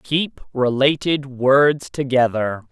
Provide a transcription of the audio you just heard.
Keep related words together.